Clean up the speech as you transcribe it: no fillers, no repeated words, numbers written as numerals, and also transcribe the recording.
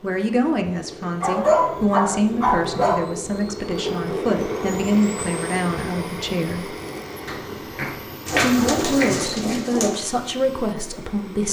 "Where are you going?" asked Phronsie, who on seeing the person knew there was some expedition on foot, and beginning to clamber down out of the chair. In what words could I urge such a request upon this